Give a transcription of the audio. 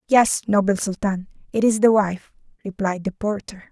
"Yes, noble Sultan, it is the wife," replied the porter.